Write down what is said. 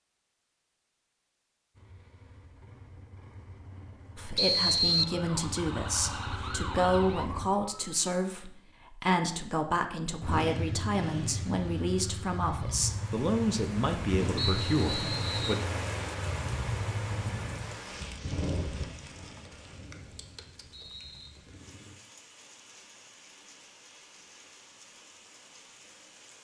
It has been given to do this, to go when called to serve, and to go back into quiet retirement when released from office. The loans it might be able to procure would...